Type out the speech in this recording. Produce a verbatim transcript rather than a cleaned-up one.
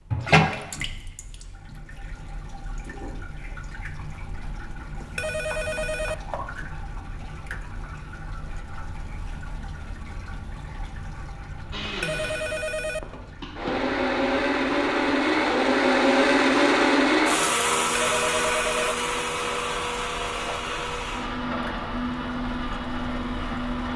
(no speech)